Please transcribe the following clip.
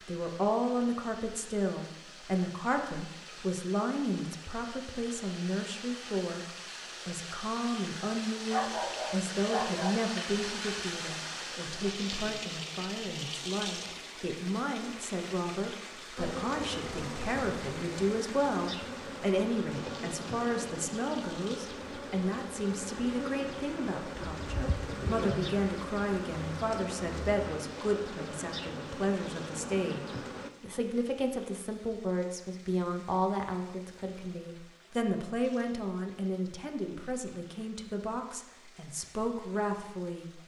They were all on the carpet still, and the carpet was lying in its proper place on the nursery floor, as calm and unmoved as though it had never been to the theater or taken part in a fire in its life. It might, said Robert, but I should think Paraffin would do as well, at any rate, as far as the smell goes, and that seems to be the great thing about Top Joe. Mother began to cry again, and Father said bed was a good place after the pleasures of the stage. The significance of the simple words was beyond all that eloquence could convey. Then the play went on, and an attendant presently came to the box and spoke wrathfully.